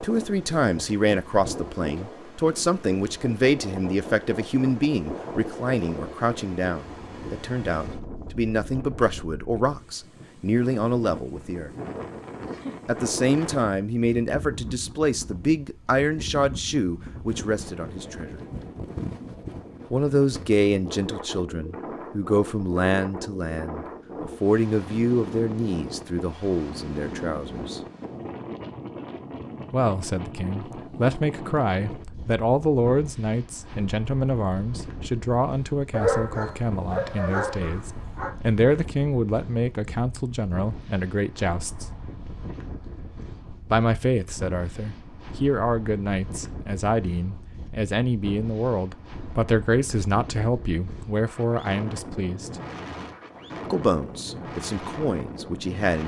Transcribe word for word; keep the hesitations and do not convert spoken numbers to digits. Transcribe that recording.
Two or three times he ran across the plain, towards something which conveyed to him the effect of a human being reclining or crouching down, that turned out to be nothing but brushwood or rocks, nearly on a level with the earth. At the same time, he made an effort to displace the big iron-shod shoe which rested on his treasure. One of those gay and gentle children who go from land to land, affording a view of their knees through the holes in their trousers. Well, said the king, let make a cry, that all the lords, knights, and gentlemen of arms should draw unto a castle called Camelot in those days, and there the king would let make a council general and a great jousts. By my faith, said Arthur, here are good knights, as I deem, as any be in the world, but their grace is not to help you, wherefore I am displeased. Uncle Bones, with some coins which he had in